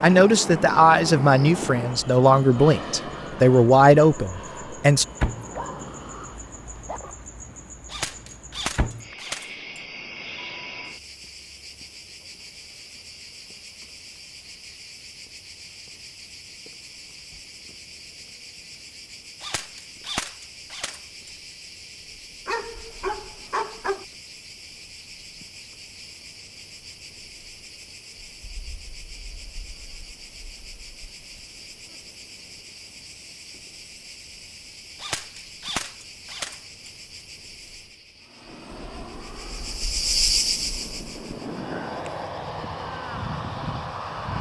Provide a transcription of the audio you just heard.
I noticed that the eyes of my new friends no longer blinked. They were wide open, and